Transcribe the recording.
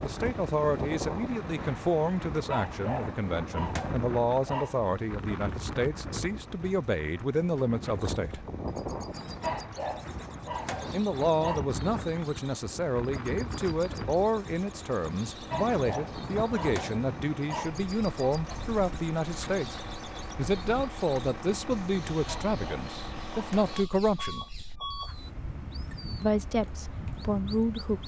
The state authorities immediately conformed to this action of the convention, and the laws and authority of the United States ceased to be obeyed within the limits of the state. In the law, there was nothing which necessarily gave to it, or in its terms, violated the obligation that duties should be uniform throughout the United States. Is it doubtful that this would lead to extravagance, if not to corruption? By steps upon rude hooks.